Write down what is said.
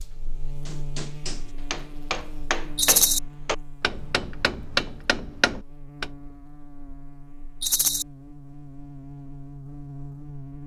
(no speech)